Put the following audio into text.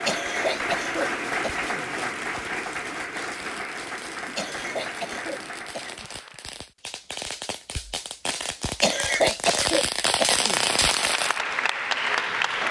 (no speech)